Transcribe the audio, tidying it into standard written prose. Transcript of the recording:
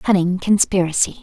Cunning conspiracy.